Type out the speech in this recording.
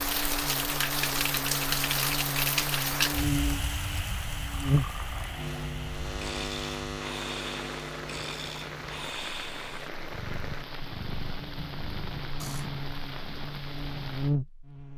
(no speech)